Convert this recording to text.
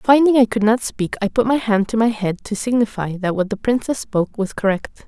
Finding I could not speak, I put my hand to my head to signify that what the princess spoke was correct.